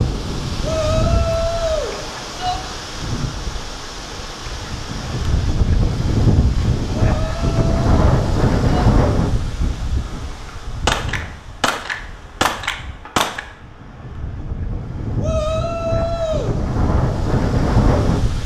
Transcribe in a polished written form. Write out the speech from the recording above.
(no speech)